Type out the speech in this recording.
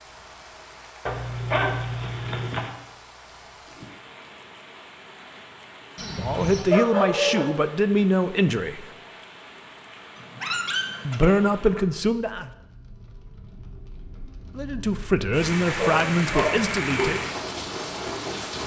Ball hit the heel of my shoe, but did me no injury. Burn up and consume that. Laid into fritters, and their fragments were instantly taken.